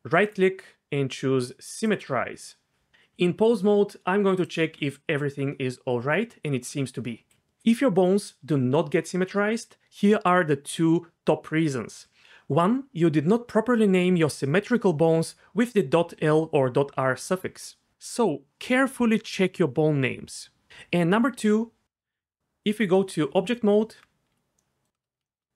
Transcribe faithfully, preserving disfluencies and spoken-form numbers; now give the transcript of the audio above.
right-click and choose Symmetrize. In pose mode, I'm going to check if everything is all right, and it seems to be. If your bones do not get symmetrized, here are the two top reasons. One, you did not properly name your symmetrical bones with the .l or .r suffix. So carefully check your bone names. And number two, if we go to object mode,